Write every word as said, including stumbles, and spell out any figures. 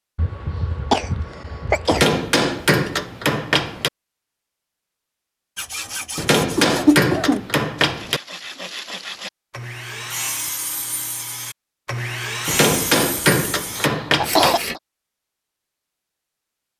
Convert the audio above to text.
(no speech)